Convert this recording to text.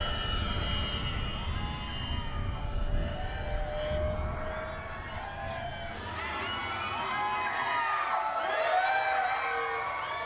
(no speech)